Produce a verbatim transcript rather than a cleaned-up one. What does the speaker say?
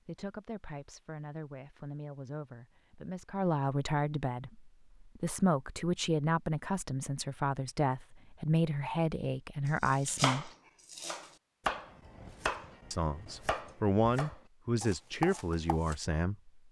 They took up their pipes for another whiff when the meal was over, but Miss Carlyle retired to bed. The smoke, to which she had not been accustomed since her father's death, had made her head ache and her eyes smart. Songs. For one who is as cheerful as you are, Sam.